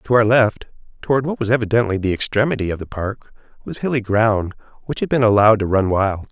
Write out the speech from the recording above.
To our left, toward what was evidently the extremity of the park, was hilly ground which had been allowed to run wild.